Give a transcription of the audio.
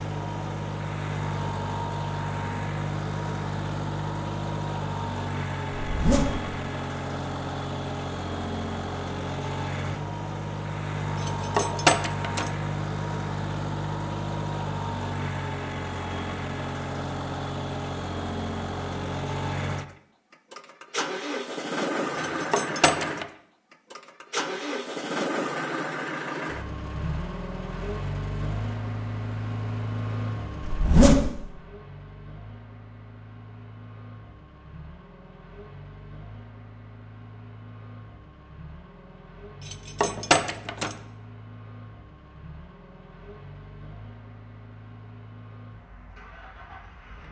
(no speech)